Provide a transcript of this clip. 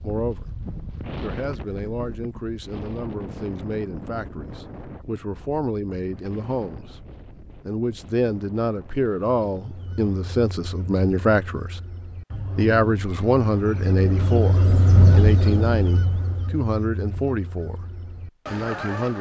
Moreover, there has been a large increase in the number of things made in factories, which were formerly made in the homes, and which then did not appear at all in the census of manufacturers. The average was 184. In 1890, 244. In 1900,